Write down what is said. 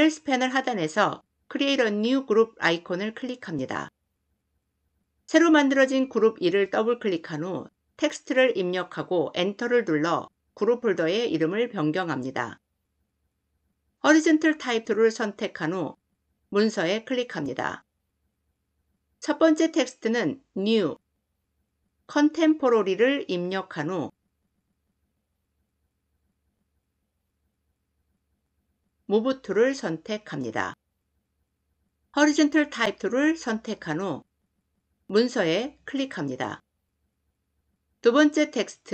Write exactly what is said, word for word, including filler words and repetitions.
헬스 패널 하단에서 Create a new group 아이콘을 클릭합니다. 새로 만들어진 그룹 이를 더블 클릭한 후 텍스트를 입력하고 엔터를 눌러 그룹 폴더의 이름을 변경합니다. Horizontal Type 툴을 선택한 후 문서에 클릭합니다. 첫 번째 텍스트는 New, Contemporary를 입력한 후 Move 툴을 선택합니다. Horizontal Type 툴을 선택한 후 문서에 클릭합니다. 두 번째 텍스트